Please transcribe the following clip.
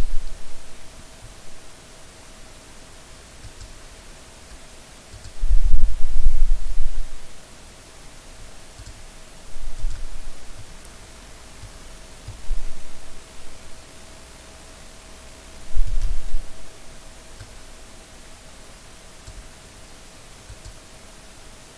(no speech)